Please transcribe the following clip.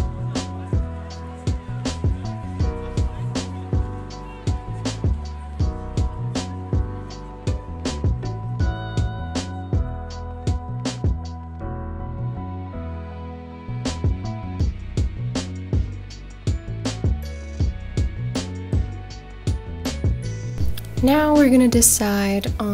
Now we're going to decide on